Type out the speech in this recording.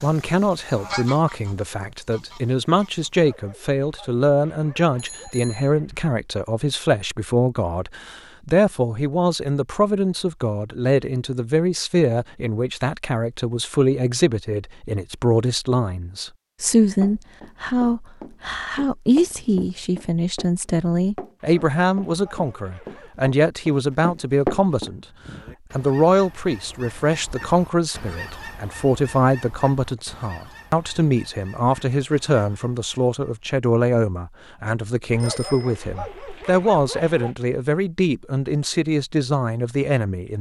One cannot help remarking the fact that, inasmuch as Jacob failed to learn and judge the inherent character of his flesh before God, therefore he was in the providence of God led into the very sphere in which that character was fully exhibited in its broadest lines. Susan, how is he? She finished unsteadily. Abraham was a conqueror, and yet he was about to be a combatant, and the royal priest refreshed the conqueror's spirit and fortified the combatant's heart, out to meet him after his return from the slaughter of Chedorlaomer and of the kings that were with him. There was evidently a very deep and insidious design of the enemy in